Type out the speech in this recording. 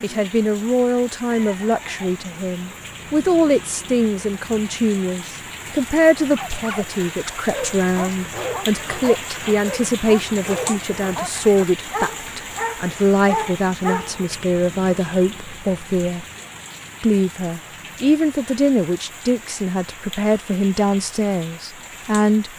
It had been a royal time of luxury to him, with all its stings and contumelies, compared to the poverty that crept round and clipped the anticipation of the future down to sordid fact and life without an atmosphere of either hope or fear. Leave her, even for the dinner which Dixon had prepared for him downstairs, and,